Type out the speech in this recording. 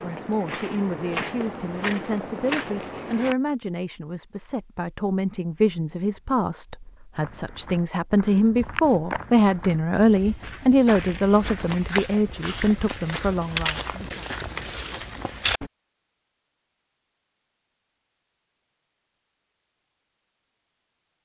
Once more she inwardly accused him of insensibility, and her imagination was beset by tormenting visions of his past. Had such things happened to him before? They had dinner early, and he loaded the lot of them into the air jeep and took them for a long ride to the south.